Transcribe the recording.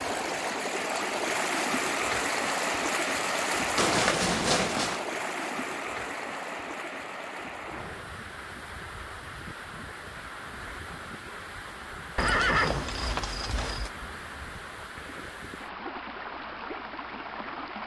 (no speech)